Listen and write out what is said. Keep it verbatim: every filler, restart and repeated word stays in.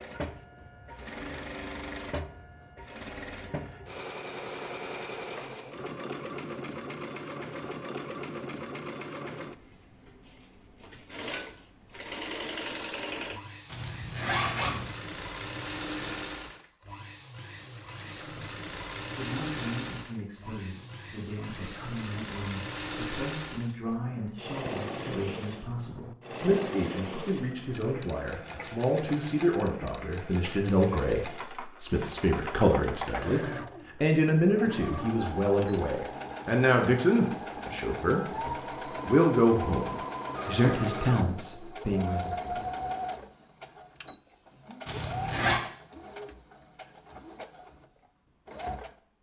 Exposed to the damp that's coming that way. The place in as dry and sheltered a situation as possible. Smith's agent quickly reached his own flyer, a small two-seater ornithopter finished in dull gray, Smith's favorite color, incidentally, and in a minute or two he was well underway. And now, Dixon, chauffeur, we'll go home. Exert his talents, being Rutherford.